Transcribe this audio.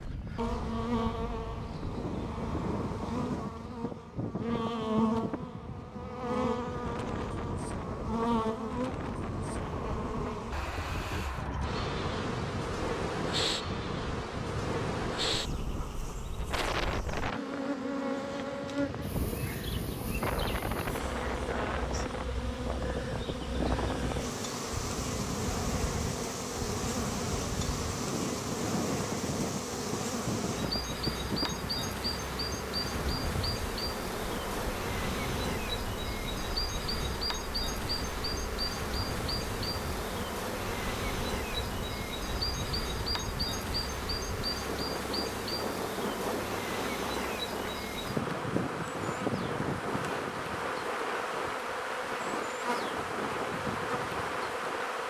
(no speech)